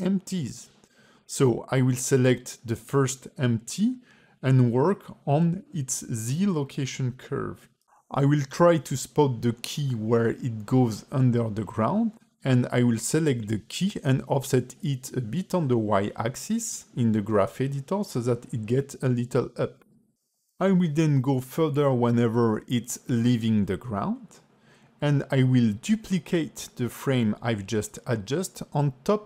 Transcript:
empties. So I will select the first empty and work on its Z location curve. I will try to spot the key where it goes under the ground, and I will select the key and offset it a bit on the Y-axis in the graph editor so that it gets a little up. I will then go further whenever it's leaving the ground, and I will duplicate the frame I've just adjusted on top